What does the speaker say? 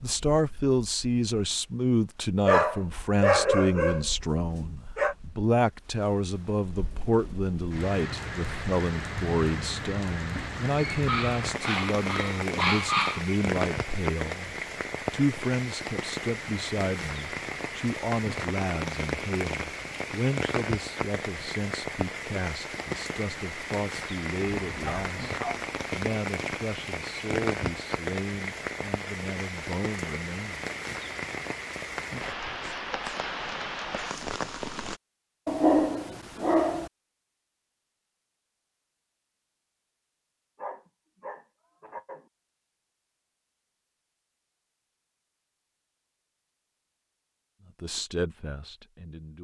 The star-filled seas are smooth tonight from France to England's Strone. Black towers above the Portland light the felon quarried stone. When I came last to Ludlow amidst the moonlight pale, 2 friends kept step beside me, 2 honest lads in hail. When shall this slough of sense be cast, this dust of thoughts be laid at last? The man of flesh and soul be slain, and the man of bone remain. The steadfast and enduring.